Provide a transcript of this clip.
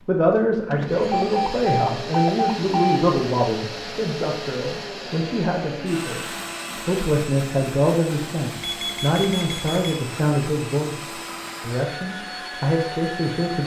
With others, I built a little playhouse and used Little Bobby, the duck girl, when she had to feed her. Hopelessness had dulled every sense. Not even a star with the sound of his voice. Direction? I had scarcely feared to